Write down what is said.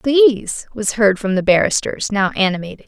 Please was heard from the barristers, now animated.